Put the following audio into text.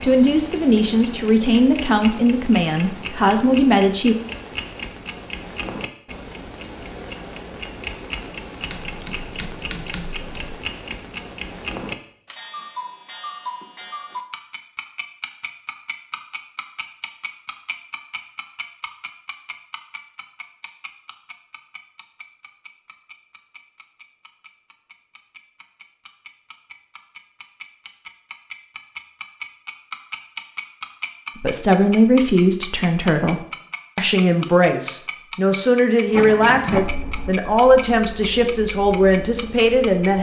To induce the Venetians to retain the count in the command, Cosimo de' Medici but stubbornly refused to turn turtle. Crushing embrace. No sooner did he relax it than all attempts to shift his hold were anticipated and met